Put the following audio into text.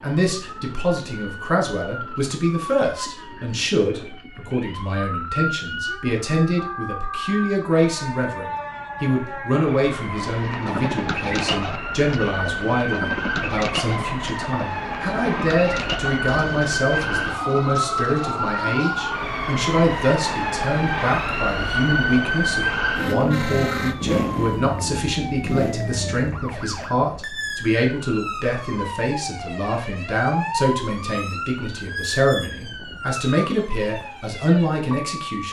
And this depositing of Crasweller was to be the first, and should, according to my own intentions, be attended with a peculiar grace and reverence. He would run away from his own individual place and generalise widely about some future time. Had I dared to regard myself as the foremost spirit of my age? And should I thus be turned back by the human weakness of one poor creature who had not sufficiently collected the strength of his heart to be able to look death in the face and to laugh him down, so to maintain the dignity of the ceremony, as to make it appear as unlike an execution